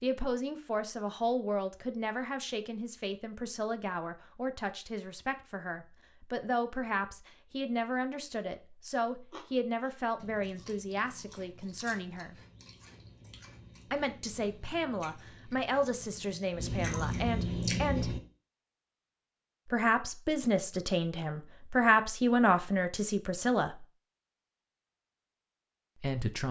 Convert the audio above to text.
The opposing force of a whole world could never have shaken his faith in Priscilla Gower or touched his respect for her. But though, perhaps, he had never understood it, so he had never felt very enthusiastically concerning her. "I meant to say Pamela. My eldest sister's name is Pamela, and Perhaps business detained him. Perhaps he went oftener to see Priscilla. And to try